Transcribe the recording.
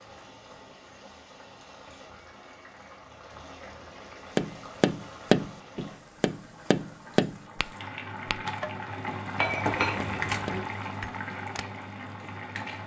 (no speech)